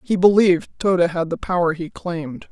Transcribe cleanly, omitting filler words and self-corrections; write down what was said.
He believed Toda had the power he claimed.